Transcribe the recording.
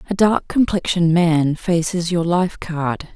A dark-complexioned man faces your life card.